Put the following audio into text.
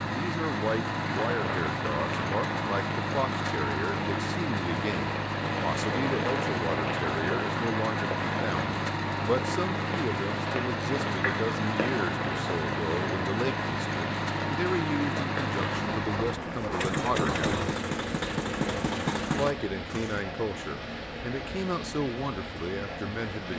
These are white, wire-haired dogs marked like the Fox Terrier and exceedingly game. Possibly the Edgewater Terrier is no longer to be found, but some few of them still existed a dozen years or so ago in the Lake District, and they were used in conjunction with the West Cumberland Otterhound. Like it in canine culture, and it came out so wonderfully after men had been